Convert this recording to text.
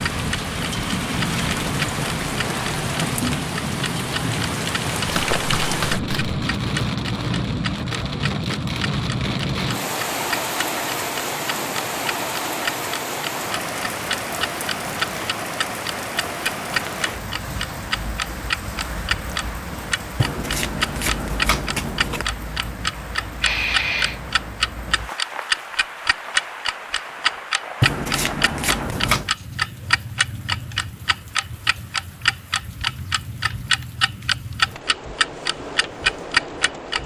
(no speech)